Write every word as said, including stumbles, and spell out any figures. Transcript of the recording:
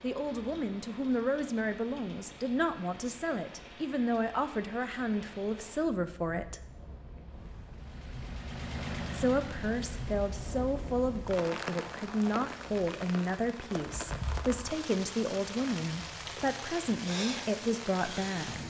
The old woman to whom the rosemary belongs did not want to sell it, even though I offered her a handful of silver for it. So her purse, filled so full of gold that it could not hold another piece, was taken to the old woman, but presently it was brought back.